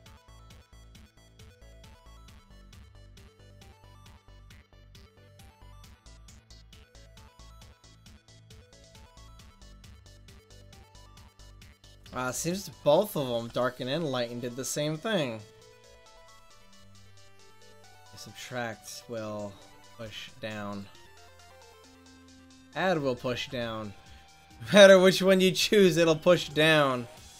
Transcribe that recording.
Seems both of them, Darken and Lighten, did the same thing. Subtract will push down. Add will push down. No matter which one you choose, it'll push down.